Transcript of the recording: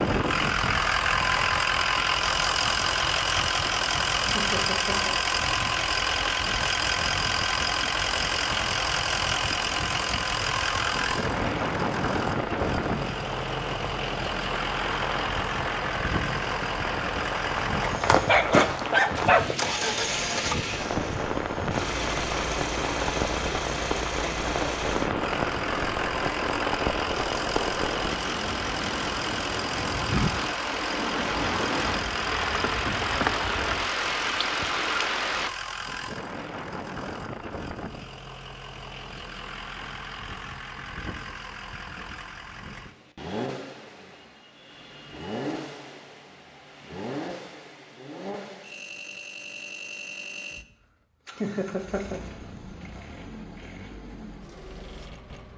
(no speech)